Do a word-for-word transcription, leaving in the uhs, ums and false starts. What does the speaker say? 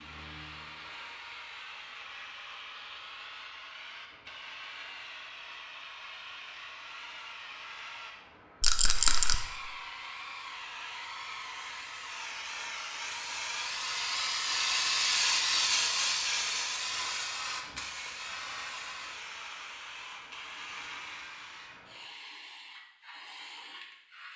(no speech)